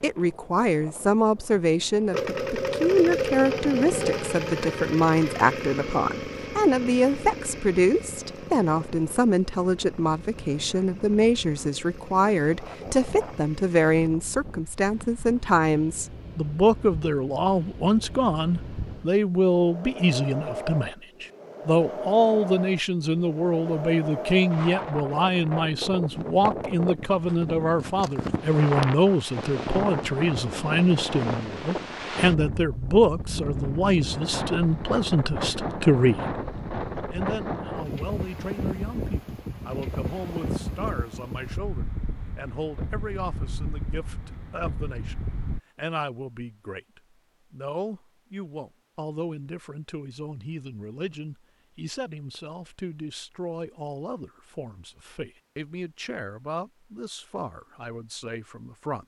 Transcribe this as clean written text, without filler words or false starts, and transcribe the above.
It requires some observation of the peculiar characteristics of the different minds acted upon, and of the effects produced. Then often some intelligent modification of the measures is required to fit them to varying circumstances and times. The book of their law once gone, they will be easy enough to manage. Though all the nations in the world obey the king, yet will I and my sons walk in the covenant of our fathers. Everyone knows that their poetry is the finest in the world, and that their books are the wisest and pleasantest to read. And then how well they train their young people. I will come home with stars on my shoulder, and hold every office in the gift of the nation. And I will be great. No, you won't. Although indifferent to his own heathen religion, he set himself to destroy all other forms of faith. Gave me a chair about this far, I would say, from the front.